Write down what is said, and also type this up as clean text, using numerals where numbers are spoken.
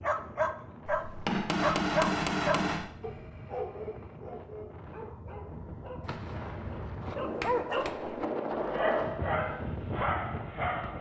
(no speech)